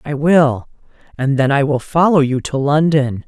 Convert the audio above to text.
I will. And then I will follow you to London.